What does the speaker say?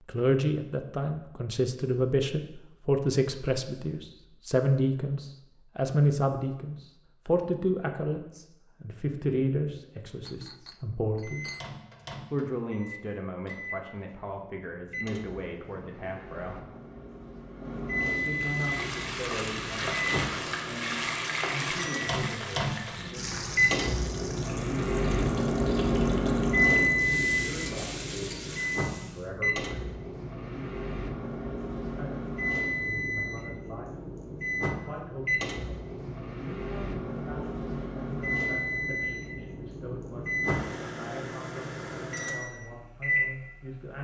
Clergy at that time consisted of a bishop, 4 to 6 presbyters, 7 deacons, as many subdeacons, 42 acolytes, and 50 readers, exorcists, and porters. Lord Julian stood a moment to question the tall figure as it moved away toward the taffrail. They gone off to discover forever behind. Reading my mother's Bible, quite open. Affection she bestowed upon me. I have not lost more than one. I used to